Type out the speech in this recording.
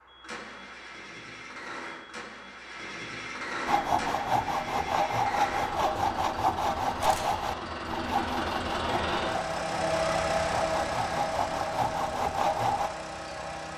(no speech)